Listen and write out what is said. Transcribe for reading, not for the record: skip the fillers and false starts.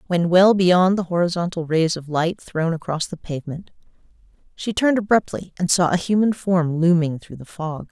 when well beyond the horizontal rays of light thrown across the pavement. She turned abruptly and saw a human form looming through the fog.